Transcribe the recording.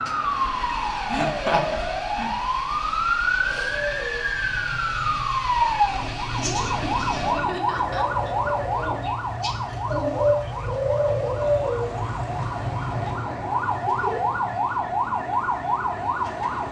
(no speech)